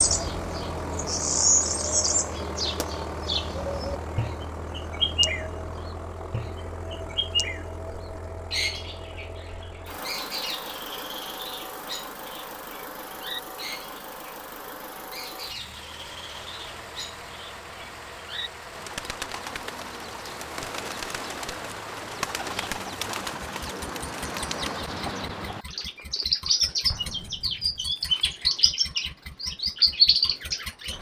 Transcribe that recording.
(no speech)